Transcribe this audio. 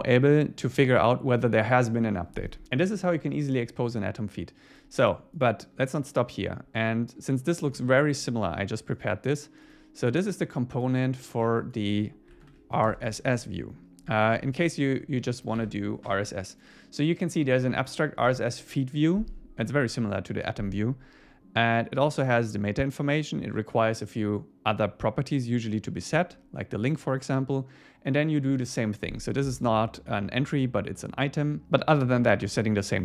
able to figure out whether there has been an update. And this is how you can easily expose an Atom feed. So, but let's not stop here. And since this looks very similar, I just prepared this. So this is the component for the RSS view. In case you just want to do RSS. So you can see there's an abstract RSS feed view. It's very similar to the Atom view. And it also has the meta information. It requires a few other properties usually to be set, like the link, for example. And then you do the same thing. So this is not an entry, but it's an item. But other than that, you're setting the same